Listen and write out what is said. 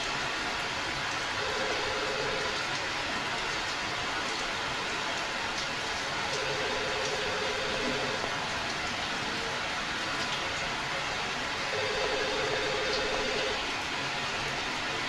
(no speech)